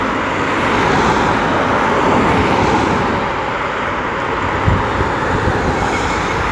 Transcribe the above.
(no speech)